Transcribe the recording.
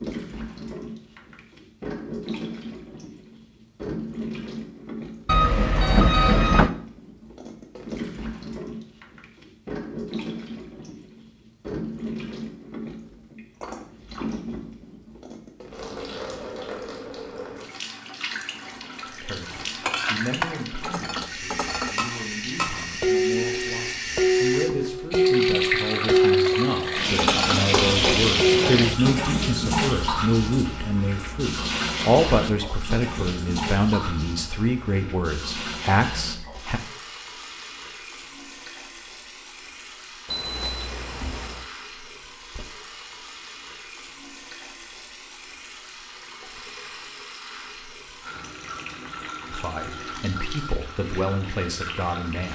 Remembering previously, we were engaging in moral philosophy, and where this first week I call this not this in all those words. There was no deepness of earth, no root, and no fruit. All Butler's prophetic burden is bound up in these three great words: acts, and people, the dwelling place of God and man.